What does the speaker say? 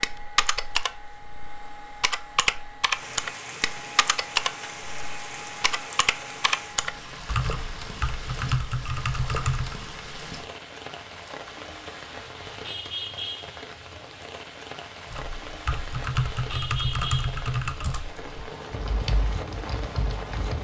(no speech)